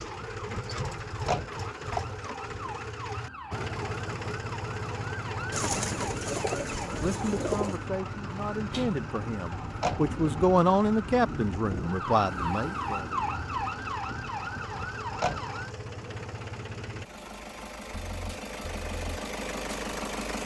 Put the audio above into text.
Listen to conversations not intended for him, which was going on in the captain's room, replied the mate.